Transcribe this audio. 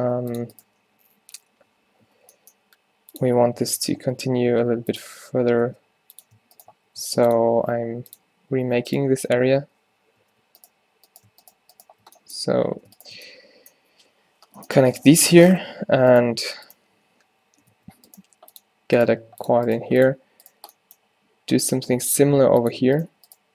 we want this to continue a little bit further, so I'm remaking this area. So I'll connect these here and get a quad in here. Do something similar over here.